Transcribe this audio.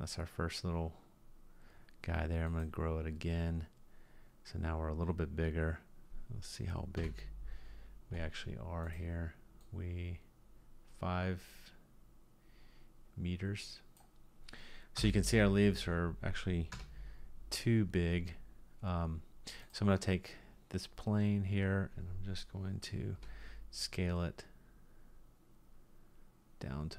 That's our first little guy there. I'm going to grow it again. So now we're a little bit bigger. Let's see how big we actually are here. 5 meters. So you can see our leaves are actually too big. So I'm going to take this plane here and I'm just going to scale it down to